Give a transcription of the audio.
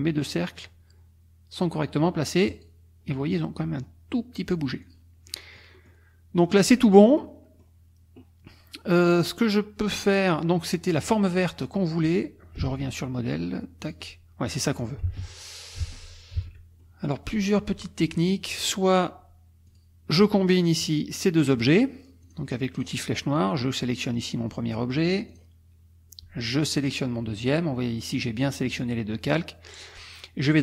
mes deux cercles sont correctement placés, et vous voyez, ils ont quand même un tout petit peu bougé. Donc là, c'est tout bon. Ce que je peux faire, donc c'était la forme verte qu'on voulait. Je reviens sur le modèle, tac. Ouais, c'est ça qu'on veut. Alors, plusieurs petites techniques. Soit je combine ici ces deux objets, donc avec l'outil flèche noire, je sélectionne ici mon premier objet, je sélectionne mon deuxième. Vous voyez ici, j'ai bien sélectionné les deux calques. Je vais